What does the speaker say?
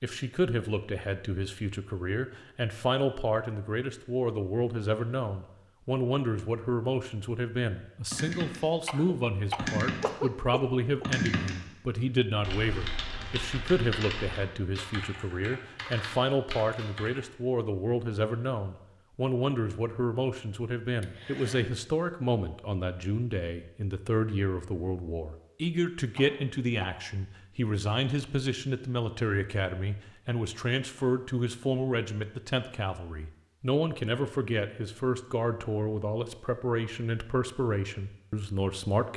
If she could have looked ahead to his future career and final part in the greatest war the world has ever known, one wonders what her emotions would have been. A single false move on his part would probably have ended him, but he did not waver. If she could have looked ahead to his future career and final part in the greatest war the world has ever known, one wonders what her emotions would have been. It was a historic moment on that June day in the 3rd year of the World War. Eager to get into the action, he resigned his position at the military academy and was transferred to his former regiment, the 10th Cavalry. No one can ever forget his first guard tour with all its preparation and perspiration, nor smart